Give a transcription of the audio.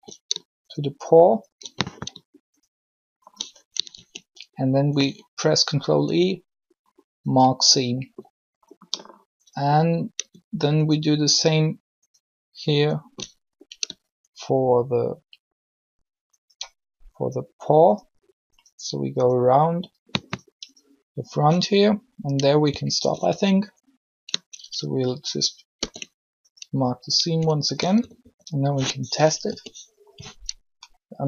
to the paw, and then we press Ctrl E, mark seam, and then we do the same here for the paw. So we go around the front here, and there we can stop, I think. So we'll just mark the seam once again, and then we can test it.